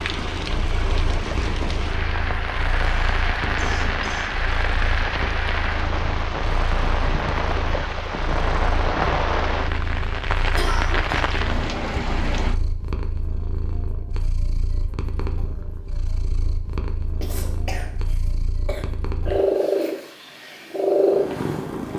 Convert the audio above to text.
(no speech)